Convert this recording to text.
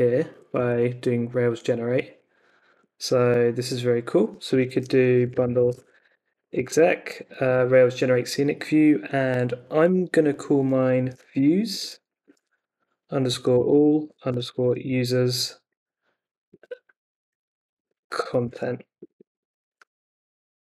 here by doing Rails generate. So this is very cool. So we could do bundle exec, Rails generate scenic view, and I'm going to call mine views underscore all underscore users content.